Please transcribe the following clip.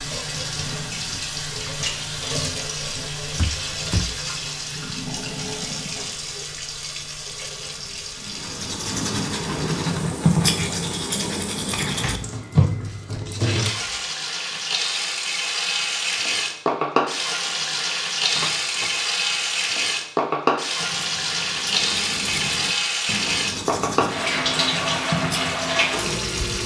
(no speech)